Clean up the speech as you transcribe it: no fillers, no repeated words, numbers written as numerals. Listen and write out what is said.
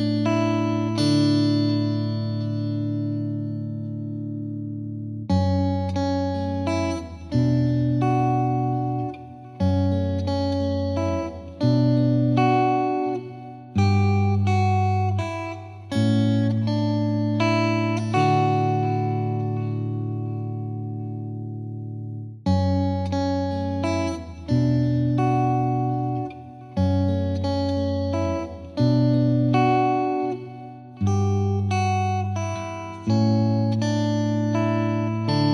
(no speech)